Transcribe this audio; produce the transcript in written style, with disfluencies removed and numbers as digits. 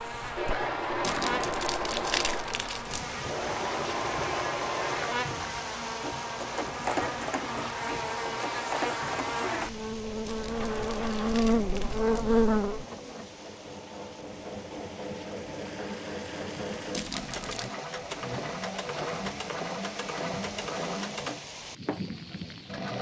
(no speech)